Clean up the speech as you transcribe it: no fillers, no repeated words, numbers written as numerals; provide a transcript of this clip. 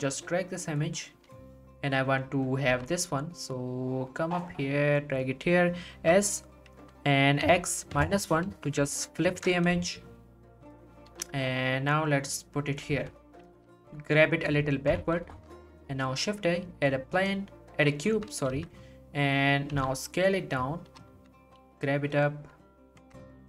just drag this image, and I want to have this one, so come up here, drag it here, S and X -1 to just flip the image. And now let's put it here, grab it a little backward, and now Shift A, add a cube, sorry, and now scale it down, grab it up,